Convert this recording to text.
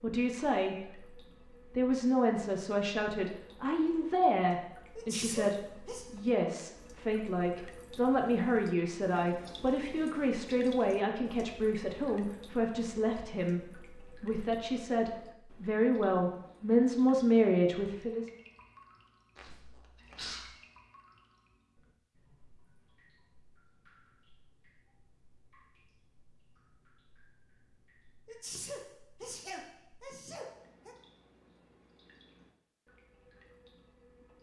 What do you say? There was no answer, so I shouted, "Are you there?" And she said, "Yes," faint-like. "Don't let me hurry you," said I. "But if you agree straight away, I can catch Bruce at home, for I've just left him." With that she said, "Very well. Mensmore's marriage with Phyllis..."